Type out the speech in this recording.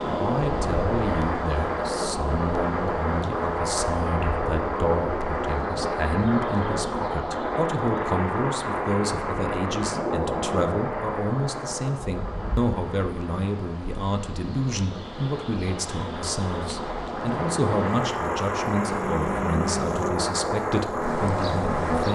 I tell you, there is someone on the other side of that door, putting his hand in his pocket. How to hold converse with those of other ages and to travel are almost the same thing. Know how very liable we are to delusion in what relates to ourselves, and also how much our judgments of our friends are to be suspected from being